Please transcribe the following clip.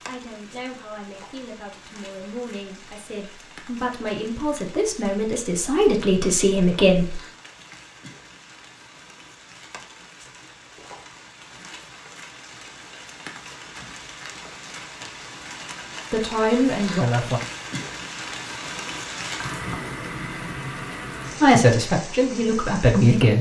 I don't know how I may feel about it tomorrow morning, I said, but my impulse at this moment is decidedly to see him again. The time and à la fois. My satisfaction, we look back at me again.